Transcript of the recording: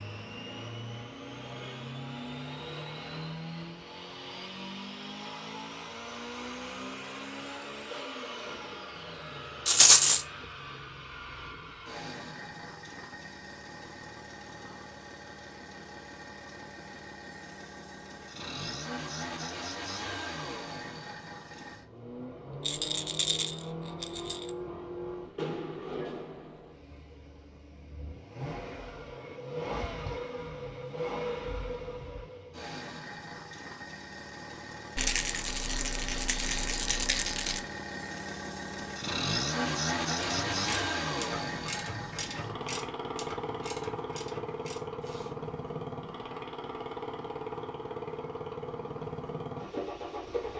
(no speech)